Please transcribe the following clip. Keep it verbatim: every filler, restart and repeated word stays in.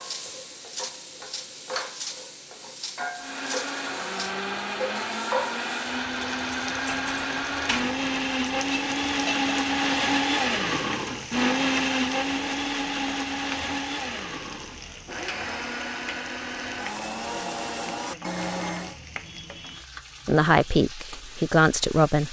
On the high peak, he glanced at Robin.